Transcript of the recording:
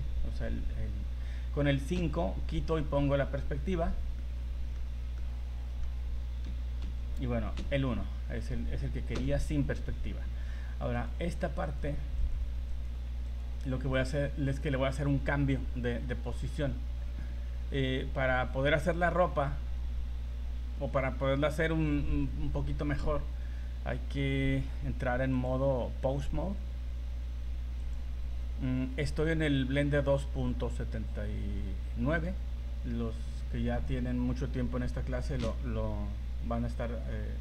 O sea, con el 5 quito y pongo la perspectiva. Y bueno, el 1 es el que quería sin perspectiva. Ahora, esta parte, lo que voy a hacer es que le voy a hacer un cambio de posición. Para poder hacer la ropa, o para poderla hacer un poquito mejor, hay que entrar en modo Pose Mode. Estoy en el Blender 2.79. Los que ya tienen mucho tiempo en esta clase lo van a estar